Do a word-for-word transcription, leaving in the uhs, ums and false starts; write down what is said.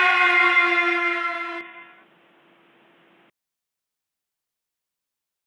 (no speech)